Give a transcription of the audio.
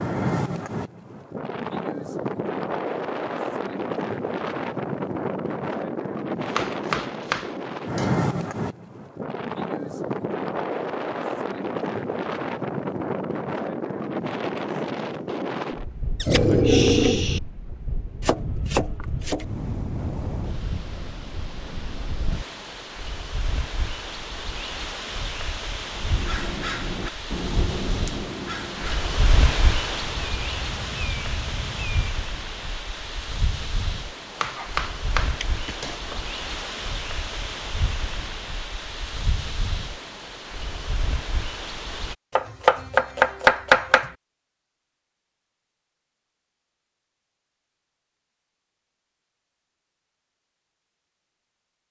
(no speech)